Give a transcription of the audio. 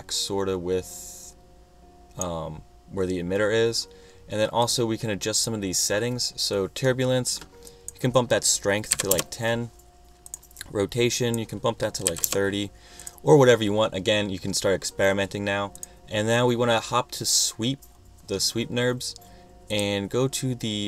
sort of with where the emitter is. And then also we can adjust some of these settings. So turbulence, you can bump that strength to like 10. Rotation, you can bump that to like 30 or whatever you want. Again, you can start experimenting now. And now we want to hop to sweep, the sweep NURBS, and go to the